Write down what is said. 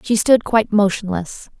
She stood quite motionless.